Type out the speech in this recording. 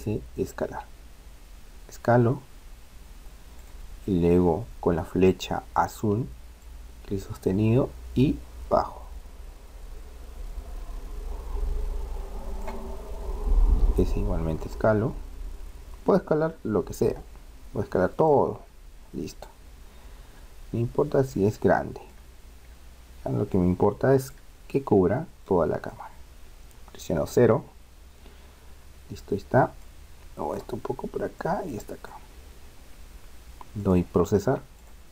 ¿sí? Escalar. Escalo y luego con la flecha azul, clic sostenido y bajo. Ese igualmente escalo. Puedo escalar lo que sea, puedo escalar todo, listo. No importa si es grande, lo que me importa es que cubra toda la cámara. Presiono 0, listo, está. Hago esto un poco por acá y está acá. Doy procesar